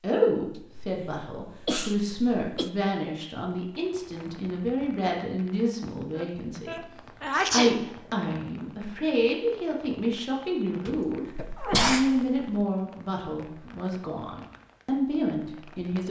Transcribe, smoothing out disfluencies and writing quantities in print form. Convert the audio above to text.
"Oh!" said Buttle, whose smirk vanished on the instant in a very red and dismal vacancy. 'I'm afraid he'll think me shockingly rude.' And in a minute more Buttle was gone, and vehement in his